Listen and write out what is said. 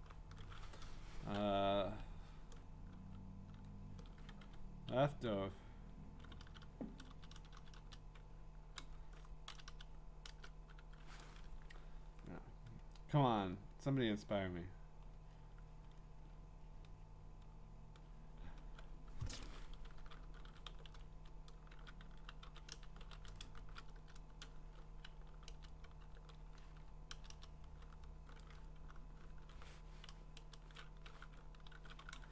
Left of. No. Come on, somebody inspire me.